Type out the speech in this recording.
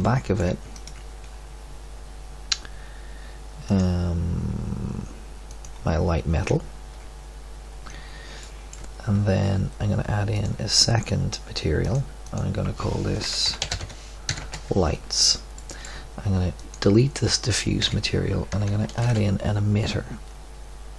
back of it. My light metal, and then I'm going to add in a second material. I'm going to call this lights. I'm going to delete this diffuse material, and I'm going to add in an emitter.